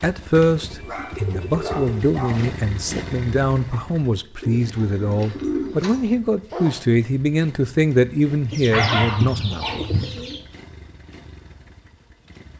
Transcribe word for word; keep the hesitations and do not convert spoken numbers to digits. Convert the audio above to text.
At first, in the bustle of building and settling down, Pahom was pleased with it all, but when he got used to it he began to think that even here he had not enough work.